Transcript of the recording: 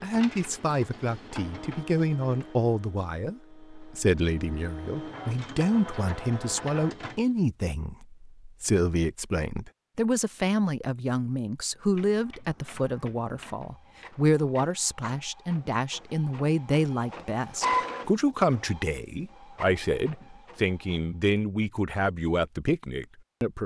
"And his 5 o'clock tea to be going on all the while," said Lady Muriel. "We don't want him to swallow anything," Sylvie explained. There was a family of young minks who lived at the foot of the waterfall, where the water splashed and dashed in the way they liked best. "Could you come today?" I said, thinking then we could have you at the picnic.